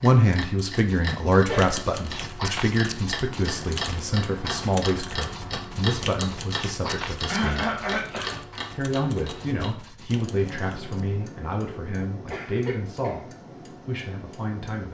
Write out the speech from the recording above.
One hand he was figuring a large brass button, which figured conspicuously in the center of his small waistcoat, and this button was the subject of his scheme. Carry on with, he would lay traps for me, and I would for him, like David and Saul. We should have a fine time of it.